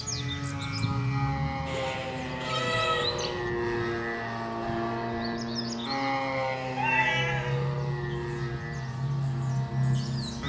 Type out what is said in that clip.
(no speech)